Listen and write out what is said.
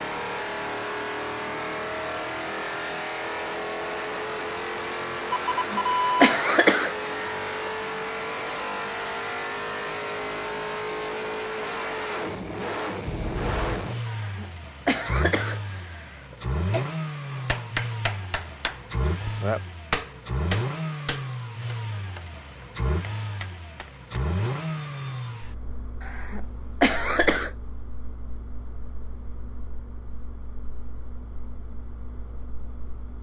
Yep.